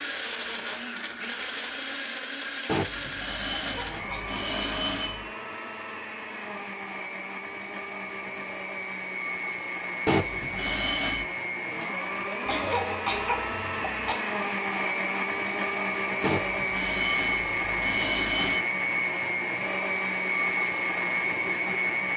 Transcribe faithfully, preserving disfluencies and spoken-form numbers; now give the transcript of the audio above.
(no speech)